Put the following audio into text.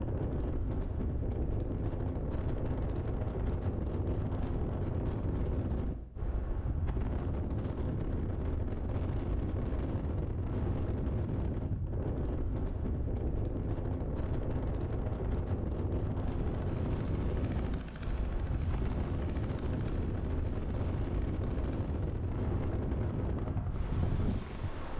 (no speech)